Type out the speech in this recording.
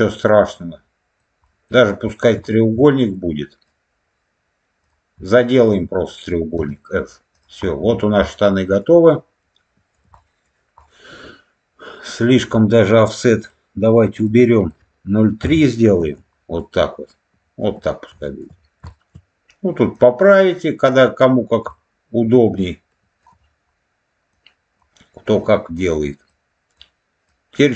Ничего страшного. Даже пускай треугольник будет. Заделаем просто треугольник F. Все, вот у нас штаны готовы. Слишком даже офсет. Давайте уберем. 0,3 сделаем. Вот так вот. Вот так пускай будет. Ну, тут поправите, когда кому как удобней. Кто как делает.